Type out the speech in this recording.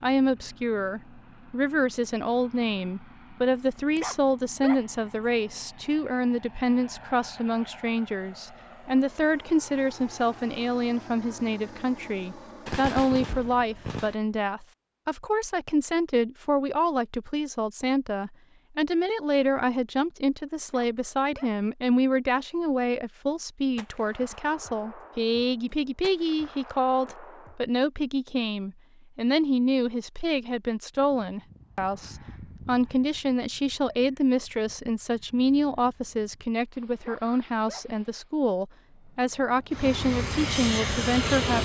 I am obscure. Rivers is an old name, but of the 3 sole descendants of the race, 2 earn the dependent's crust among strangers, and the 3rd considers himself an alien from his native country, not only for life but in death." Of course I consented, for we all like to please old Santa, and a minute later I had jumped into the sleigh beside him and we were dashing away at full speed toward his castle. "Piggy, piggy, piggy," he called, but no piggy came, and then he knew his pig had been stolen. On condition that she shall aid the mistress in such menial offices connected with her own house and the school, as her occupation of teaching will prevent her